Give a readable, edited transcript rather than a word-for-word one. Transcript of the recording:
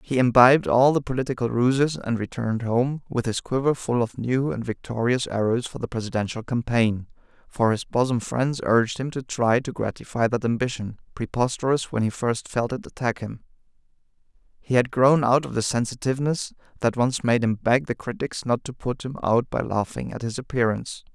He imbibed all the political ruses and returned home with his quiver full of new and victorious arrows for the presidential campaign, for his bosom friends urged him to try to gratify that ambition, preposterous when he first felt it attack him. He had grown out of the sensitiveness that once made him beg the critics not to put him out by laughing at his appearance.